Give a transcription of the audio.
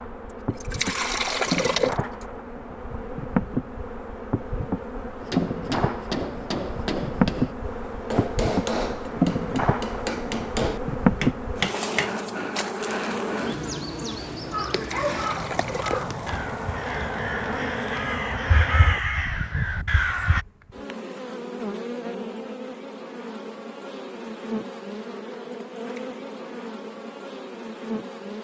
(no speech)